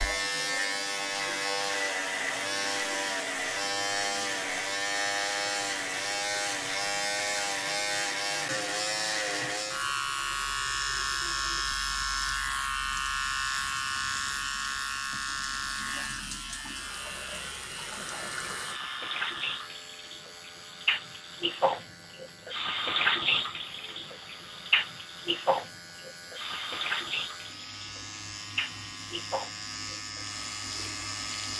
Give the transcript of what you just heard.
(no speech)